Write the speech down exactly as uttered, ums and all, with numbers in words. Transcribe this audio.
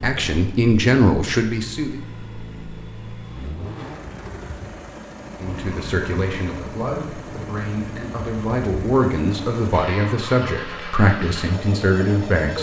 Action in general should be soothing to the circulation of the blood, the brain, and other vital organs of the body of the subject. Practicing conservative bags